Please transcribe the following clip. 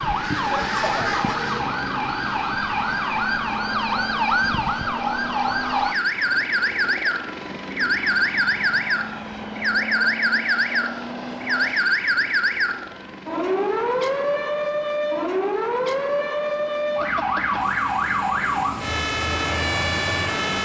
(no speech)